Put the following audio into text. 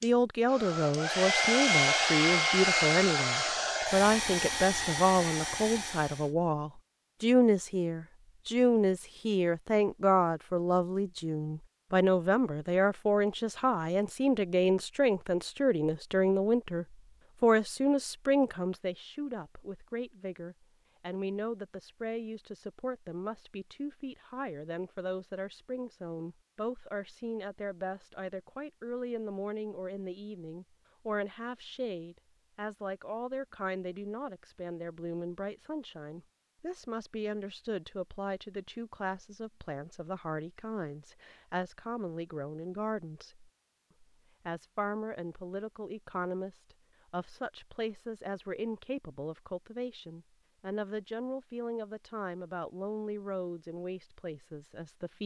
The old guelder rose or snowball tree is beautiful anywhere, but I think it best of all on the cold side of a wall. June is here. June is here. Thank God for lovely June. By November they are 4 inches high and seem to gain strength and sturdiness during the winter. For as soon as spring comes they shoot up with great vigor, and we know that the spray used to support them must be 2 feet higher than for those that are spring-sown. Both are seen at their best either quite early in the morning or in the evening, or in half shade, as like all their kind they do not expand their bloom in bright sunshine. This must be understood to apply to the 2 classes of plants of the hardy kinds, as commonly grown in gardens. As farmer and political economist, of such places as were incapable of cultivation, and of the general feeling of the time about lonely roads and waste places as the